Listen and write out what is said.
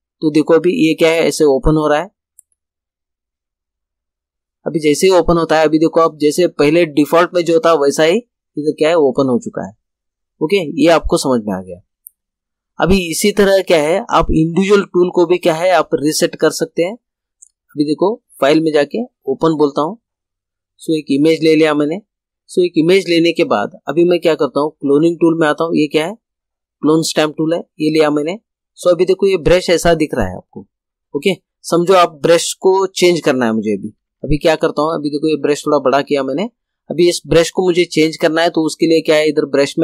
तो देखो अभी ये क्या है, ऐसे ओपन हो रहा है। अभी जैसे ही ओपन होता है, अभी देखो अब जैसे पहले डिफॉल्ट में जो था वैसा ही इधर क्या है ओपन हो चुका है। ओके, ये आपको समझ में आ गया। अभी इसी तरह क्या है, आप इंडिविजुअल टूल को भी क्या है आप रीसेट कर सकते हैं। अभी देखो फाइल में जाके ओपन बोलता हूँ। सो एक इमेज ले लिया मैंने। सो एक इमेज लेने के बाद अभी मैं क्या करता हूँ, क्लोनिंग टूल में आता हूँ। ये क्या है, क्लोन स्टैम्प टूल है, ये लिया मैंने। सो अभी देखो ये ब्रश ऐसा दिख रहा है आपको। ओके, समझो आप ब्रश को चेंज करना है मुझे। अभी क्या करता हूँ, अभी देखो ये ब्रश थोड़ा बड़ा किया मैंने। अभी इस ब्रश को मुझे चेंज करना है, तो उसके लिए क्या है, इधर ब्रश में